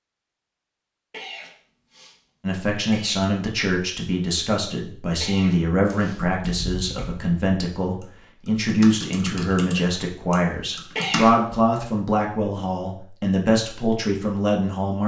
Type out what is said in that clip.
an affectionate son of the Church, to be disgusted by seeing the irreverent practices of a conventicle introduced into her majestic choirs. Broadcloth from Blackwell Hall, and the best poultry from Leadenhall